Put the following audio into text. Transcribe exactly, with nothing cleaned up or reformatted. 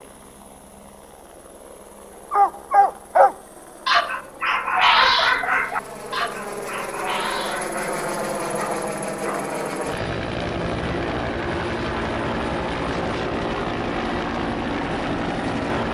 (no speech)